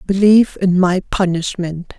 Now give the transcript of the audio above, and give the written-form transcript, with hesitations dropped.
believe in my punishment.